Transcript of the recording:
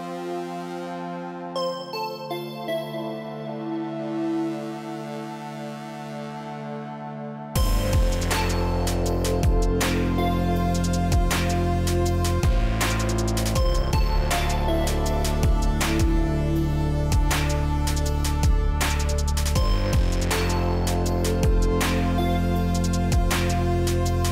(no speech)